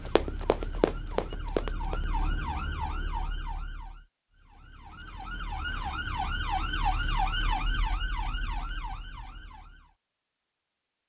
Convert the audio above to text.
(no speech)